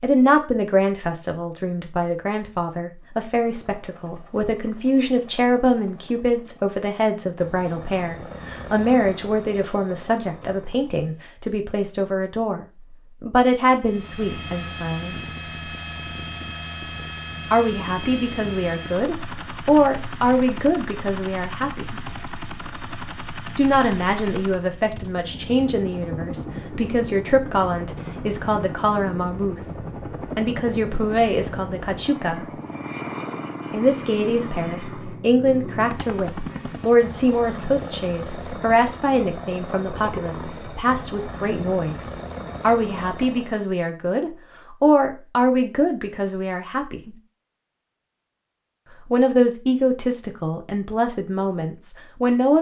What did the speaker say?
It had not been the grand festival dreamed by the grandfather, a fairy spectacle, with a confusion of cherubim and cupids over the heads of the bridal pair, a marriage worthy to form the subject of a painting to be placed over a door. But it had been sweet and smiling. Are we happy because we are good, or are we good because we are happy? Do not imagine that you have effected much change in the universe because your tripgallant is called the cholera morbus, and because your puree is called the cachuca. In this gaiety of Paris, England cracked her whip. Lord Seymour's postchaise, harassed by a nickname from the populace, passed with great noise. Are we happy because we are good, or are we good because we are happy? One of those egotistical and blessed moments when Noah's